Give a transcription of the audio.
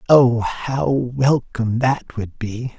Oh, how welcome that would be.